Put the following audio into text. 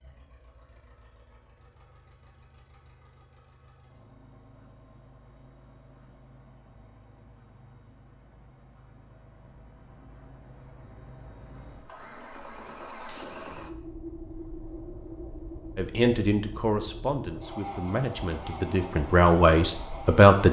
Have entered into correspondence with the management of the different railways about the